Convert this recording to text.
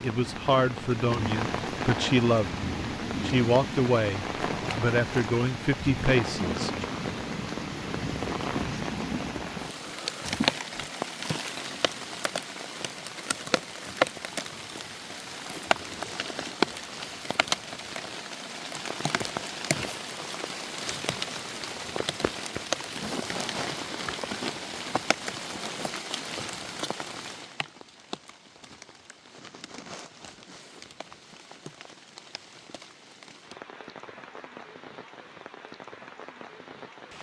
It was hard for Doña, but she loved me. She walked away, but after going 50 paces,